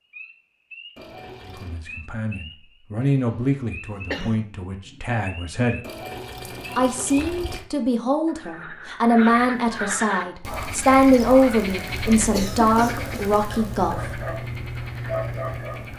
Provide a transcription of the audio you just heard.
from his companion, running obliquely toward the point to which Tag was headed. I seemed to behold her, and a man at her side, standing over me in some dark, rocky gulf.